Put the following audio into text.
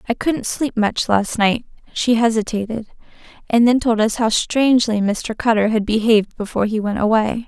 I couldn't sleep much last night." She hesitated, and then told us how strangely Mr. Cutter had behaved before he went away.